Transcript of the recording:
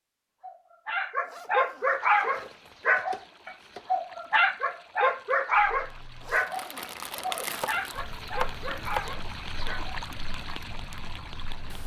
(no speech)